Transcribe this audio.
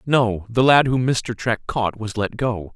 No, the lad whom Mr. Trek caught was let go.